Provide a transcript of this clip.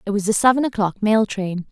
It was the 7 o'clock mail train.